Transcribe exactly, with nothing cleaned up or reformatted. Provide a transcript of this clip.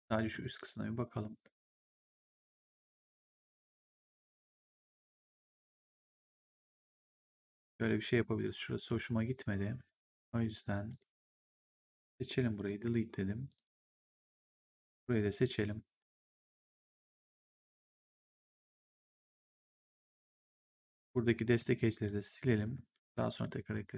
Sadece şu üst kısmına bir bakalım. Böyle bir şey yapabiliriz. Şurası hoşuma gitmedi. O yüzden seçelim burayı. Delete dedim. Burayı da seçelim. Buradaki destek eşleri de silelim. Daha sonra tekrar ekleyelim.